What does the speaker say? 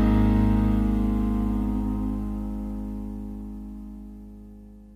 (no speech)